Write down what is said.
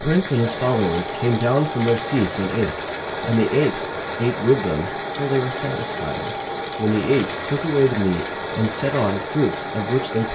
The prince and his followers came down from their seats and ate, and the apes ate with them till they were satisfied, when the apes took away the meat and set on fruits of which they